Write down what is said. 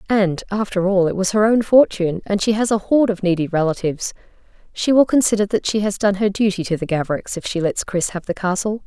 And, after all, it was her own fortune, and she has a horde of needy relatives. She will consider that she has done her duty to the Gavericks if she lets Chris have the castle.